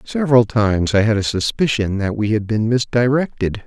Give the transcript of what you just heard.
Several times I had a suspicion that we had been misdirected.